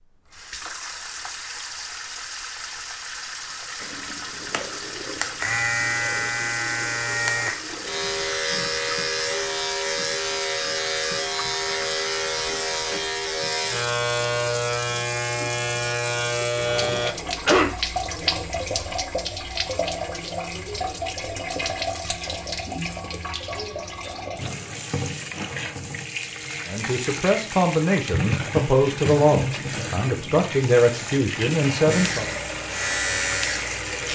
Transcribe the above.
To suppress combinations opposed to the law, and obstructing their execution in 7 parts.